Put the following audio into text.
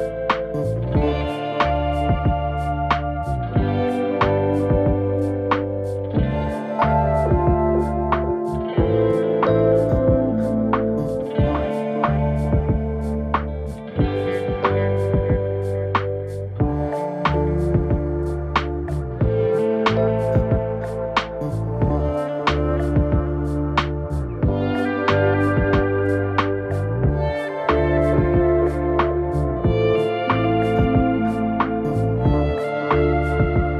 (no speech)